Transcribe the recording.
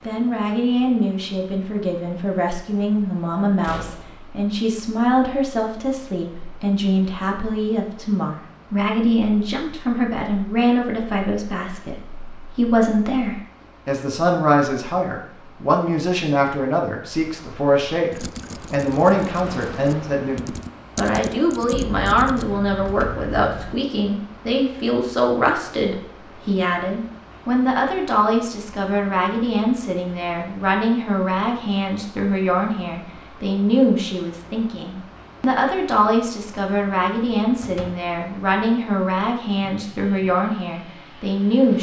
Then Raggedy Ann knew she had been forgiven for rescuing the Mamma mouse, and she smiled herself to sleep and dreamed happily of tomorrow. Raggedy Ann jumped from her bed and ran over to Fido's basket. He wasn't there. As the sun rises higher, one musician after another seeks the forest shade, and the morning concert ends at noon. But I do believe my arms will never work without squeaking. They feel so rusted, he added. When the other dollies discovered Raggedy Ann sitting there, running her rag hands through her yarn hair, they knew she was thinking. The other dollies discovered Raggedy Ann sitting there, running her rag hands through her yarn hair. They knew